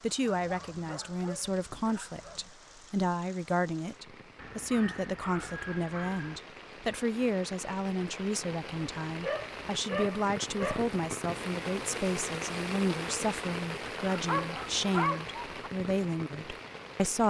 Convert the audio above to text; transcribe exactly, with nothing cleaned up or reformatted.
The two I recognized were in a sort of conflict, and I, regarding it, assumed that the conflict would never end, that for years, as Alan and Teresa reckoned time, I should be obliged to withhold myself from the great spaces and linger suffering, grudging, shamed, where they lingered. I saw